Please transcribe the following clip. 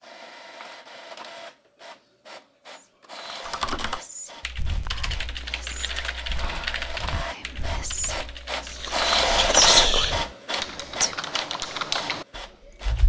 (no speech)